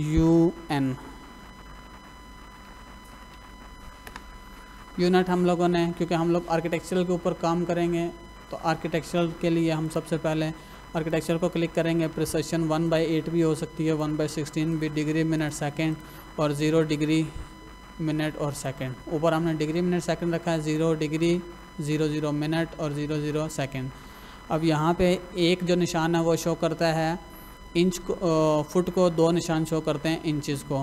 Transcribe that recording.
UN unit हम लोगों ने, क्योंकि हम लोग आर्किटेक्चरल के ऊपर काम करेंगे, तो आर्किटेक्चरल के लिए हम सबसे पहले आर्किटेक्चर को क्लिक करेंगे। प्रिसिशन 1/8 भी हो सकती है, 1/16 भी, डिग्री मिनट सेकंड और 0 डिग्री मिनट और सेकंड। ऊपर हमने डिग्री मिनट सेकंड रखा है, 0 डिग्री 00 मिनट और 00 सेकंड। अब यहाँ पे एक जो निशान है वो शो करता है इंच को, फुट को, 2 निशान शो करते हैं इंचज़ को।